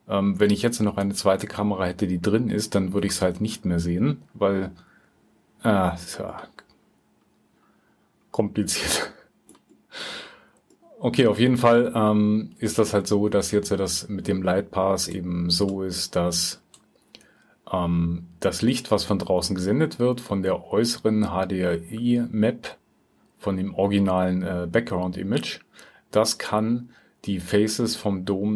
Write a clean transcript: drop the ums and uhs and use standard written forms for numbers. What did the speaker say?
Wenn ich jetzt noch eine zweite Kamera hätte, die drin ist, dann würde ich es halt nicht mehr sehen, weil kompliziert. Okay, auf jeden Fall ist das halt so, dass jetzt das mit dem Lightpass eben so ist, dass das Licht, was von draußen gesendet wird, von der äußeren HDRI-Map, von dem originalen Background-Image, das kann die Faces vom Dom